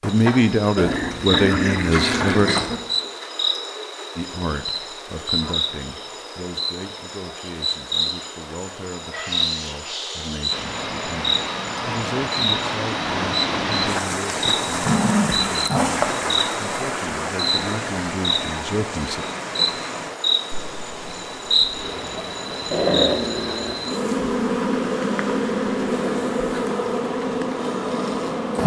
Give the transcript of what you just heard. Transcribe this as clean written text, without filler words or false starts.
It may be doubted whether Yin has ever the art of conducting those great negotiations in which the welfare of the Commonwealth of Nations depends. Civilization itself unfortunately, they could not longer exert themselves.